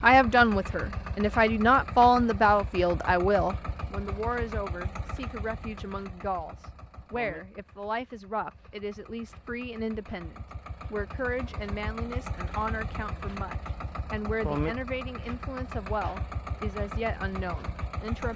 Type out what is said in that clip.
I have done with her, and if I do not fall on the battlefield, I will, when the war is over, seek a refuge among the Gauls, where, if the life is rough, it is at least free and independent, where courage and manliness and honor count for much, and where the enervating influence of wealth is as yet unknown.